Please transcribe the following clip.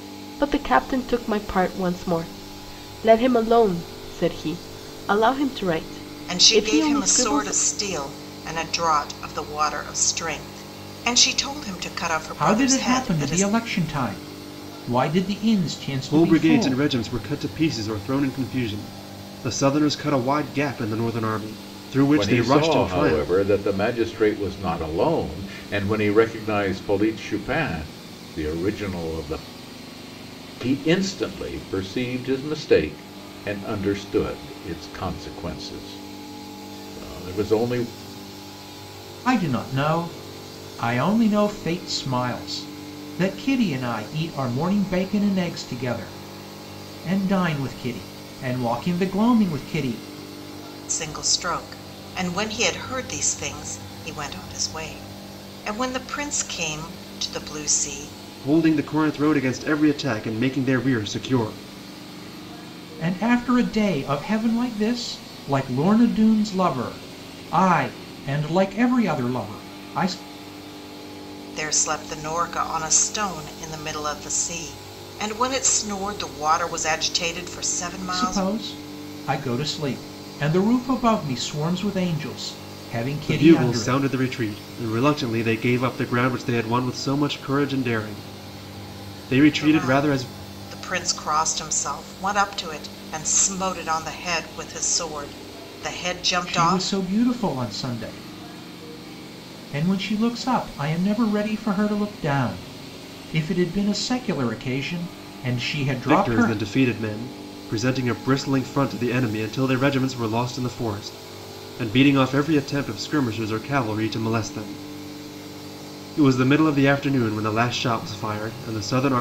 But the captain took my part once more. "Let him alone," said he. "Allow him to write." And she gave him a sword of steel and a draught of the water of strength. And she told him to cut off her brother's head. How did it happen at the election time? Why did the inns chance to be full? Whole brigades and regiments were cut to pieces or thrown in confusion. The Southerners cut a wide gap in the Northern army, through which they rushed in triumph. However, that the magistrate was not alone, and when he recognized Polyte Chupin, the original of the... he instantly perceived his mistake and understood its consequences. There was only... I do not know. I only know fate smiles. That Kitty and I eat our morning bacon and eggs together, and dine with Kitty, and walk in the gloaming with Kitty. Single stroke. And when he had heard these things, he went on his way. And when the prince came to the blue sea, holding the Corinth road against every attack and making their rear secure. And after a day of heaven like this, like Lorna Doone's lover, and like every other lover, there slept the Norka on a stone in the middle of the sea, and when it snored the water was agitated for 7 miles. Suppose I go to sleep, and the roof above me swarms with angels, having Kitty under it. The bugles sounded the retreat, and reluctantly they gave up the ground which they had won with so much courage and daring. They retreated rather as... The prince crossed himself, went up to it, and smote it on the head with his sword. The head jumped off. She was so beautiful on Sunday. And when she looks up, I am never ready for her to look down. If it had been a secular occasion, and she had dropped her... Victors and defeated men, presenting a bristling front to the enemy until their regiments were lost in the forest, and beating off every attempt of skirmishers or cavalry to molest them. It was the middle of the afternoon when the last shot was fired, and the Southern